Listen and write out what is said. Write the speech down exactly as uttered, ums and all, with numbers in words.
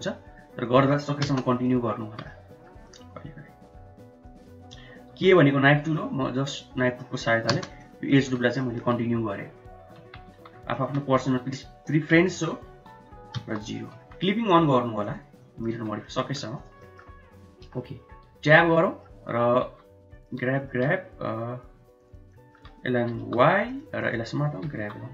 छ तर गर्दा सकेसम्म कन्टिन्यू गर्नु होला के भनेको नाइफ टुल हो म जस्ट नाइफ टुलको सहायताले यो एज लुपलाई चाहिँ मैले कन्टिन्यू गरे आफ्नो पर्सनल प्रिफरेन्स हो र जीरो क्लिपिङ अन गर्नु होला मिरर मोडिफाई सकेसम्म ओके ट्याब गरौँ र ग्र्याब ग्र्याब यसलाई वाई र यसलाई समातौँ ग्र्याब